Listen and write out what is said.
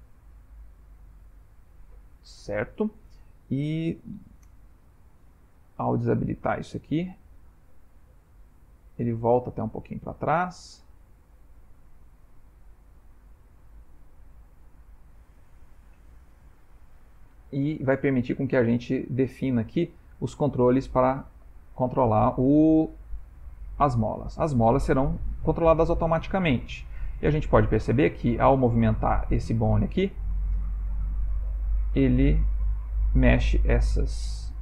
Certo? E ao desabilitar isso aqui, ele volta até um pouquinho para trás. E vai permitir com que a gente defina aqui os controles para controlar as molas. As molas serão controladas automaticamente. E a gente pode perceber que ao movimentar esse bone aqui, ele mexe essas